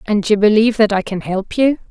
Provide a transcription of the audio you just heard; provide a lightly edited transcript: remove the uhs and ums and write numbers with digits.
And you believe that I can help you?